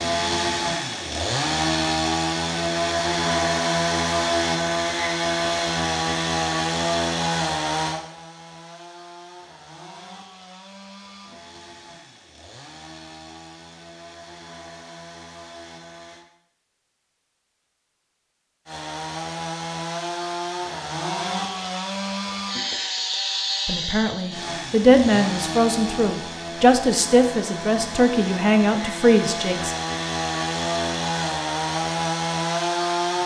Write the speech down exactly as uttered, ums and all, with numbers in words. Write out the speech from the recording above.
And apparently, the dead man was frozen through, just as stiff as a dressed turkey you hang out to freeze, Jakes.